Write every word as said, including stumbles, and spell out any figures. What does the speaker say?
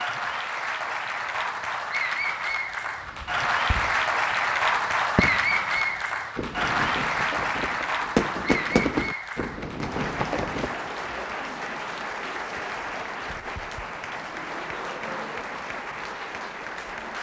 (no speech)